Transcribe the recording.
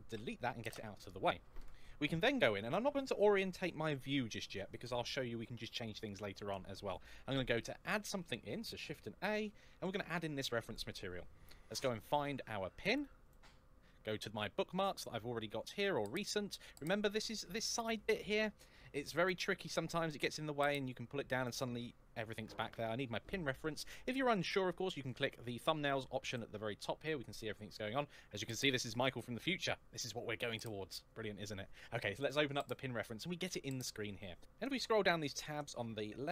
delete that and get it out of the way. We can then go in, and I'm not going to orientate my view just yet, because I'll show you we can just change things later on as well. I'm going to go to add something in, so Shift and A, and we're going to add in this reference material. Let's go and find our pin. Go to my bookmarks that I've already got here, or recent. Remember, this side bit here, it's very tricky sometimes. It gets in the way, and you can pull it down, and suddenly everything's back there. I need my pin reference. If you're unsure, of course, you can click the thumbnails option at the very top here. We can see everything's going on. As you can see, this is Michael from the future. This is what we're going towards. Brilliant, isn't it? Okay, so let's open up the pin reference, and we get it in the screen here. And if we scroll down these tabs on the left,